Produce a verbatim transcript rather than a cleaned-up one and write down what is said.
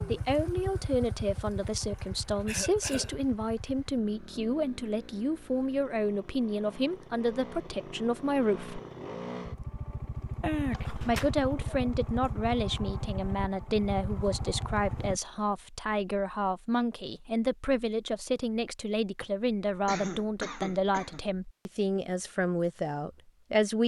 The only alternative under the circumstances is to invite him to meet you and to let you form your own opinion of him under the protection of my roof. My good old friend did not relish meeting a man at dinner who was described as half tiger, half monkey, and the privilege of sitting next to Lady Clorinda rather daunted than delighted him. As from without, as we